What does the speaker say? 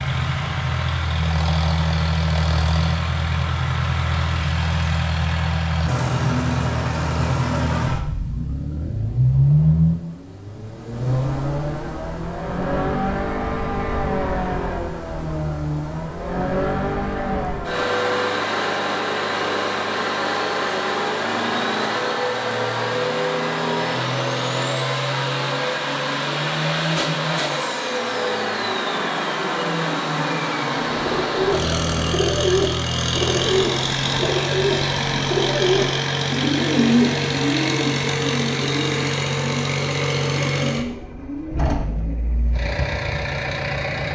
(no speech)